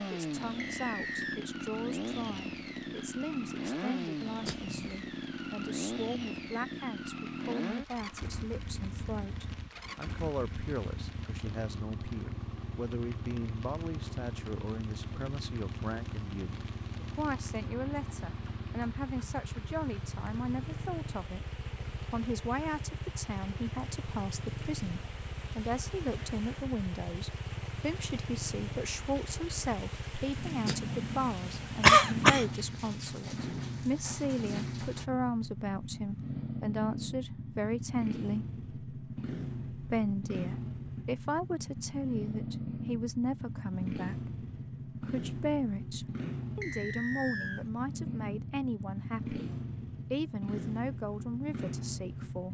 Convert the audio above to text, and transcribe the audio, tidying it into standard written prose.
its tongues out, its jaws dry, its limbs extended lifelessly, and a swarm of black ants were crawling about its lips and throat. I call her peerless because she has no peer, whether it be in bodily stature or in the supremacy of rank and beauty. Why, I sent you a letter, and I'm having such a jolly time I never thought of it." On his way out of the town he had to pass the prison, and as he looked in at the windows, whom should he see but Schwartz himself peeping out of the bars and looking very disconsolate. Miss Celia put her arms about him and answered very tenderly, "Ben, dear, if I were to tell you that he was never coming back, could you bear it?" Indeed, a morning that might have made any one happy, even with no Golden River to seek for.